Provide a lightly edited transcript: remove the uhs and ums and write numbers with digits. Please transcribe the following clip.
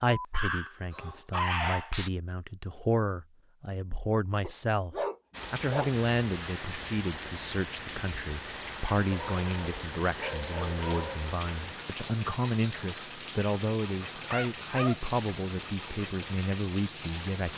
I pitied Frankenstein. My pity amounted to horror. I abhorred myself. After having landed, they proceeded to search the country, parties going in different directions among the woods and vines. Such uncommon interest that although it is highly probable that these papers may never reach you, yet I